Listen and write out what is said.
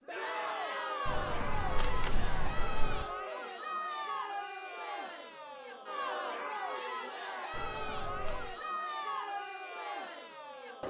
(no speech)